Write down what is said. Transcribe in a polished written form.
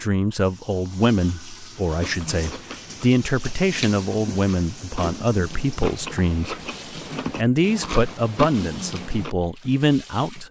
dreams of old women, or I should say, the interpretation of old women upon other people's dreams. And these put abundance of people even out